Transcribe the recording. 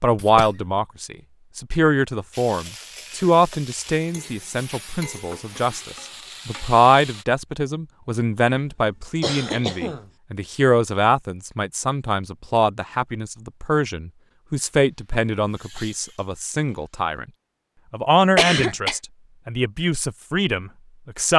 but a wild democracy, superior to the form, too often disdains the essential principles of justice. The pride of despotism was envenomed by plebeian envy, and the heroes of Athens might sometimes applaud the happiness of the Persian, whose fate depended on the caprice of a single tyrant. Of honor and interest, and the abuse of freedom,